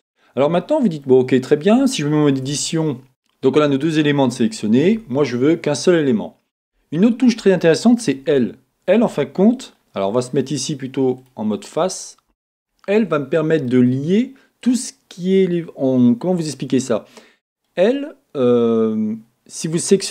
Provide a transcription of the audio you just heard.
Alors maintenant, vous dites, bon, ok, très bien, si je mets mon mode édition, donc on a nos deux éléments de sélectionner, moi je veux qu'un seul élément. Une autre touche très intéressante, c'est elle. Elle, en fin de compte, alors on va se mettre ici plutôt en mode face, elle va me permettre de lier tout ce qui est... Comment vous expliquer ça? Elle, si vous sélectionnez